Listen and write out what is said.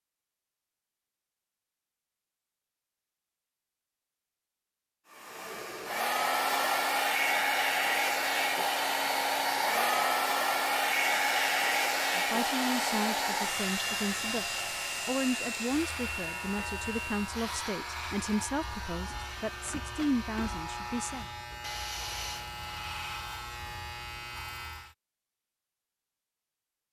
Fighting on the side of the French against the Dutch. Orange at once referred the matter to the Council of State and himself proposed that 16,000 should be set.